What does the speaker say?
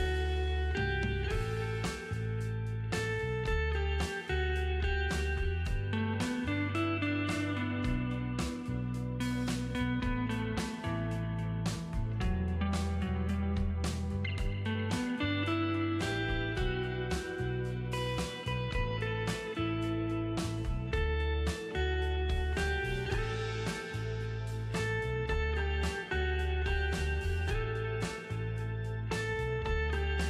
(no speech)